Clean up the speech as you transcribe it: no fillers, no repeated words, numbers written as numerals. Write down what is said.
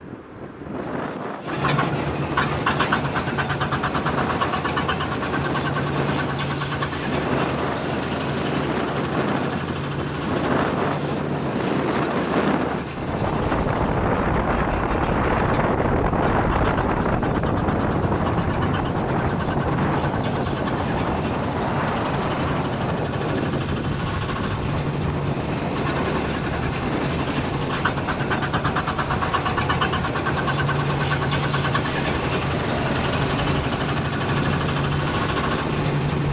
(no speech)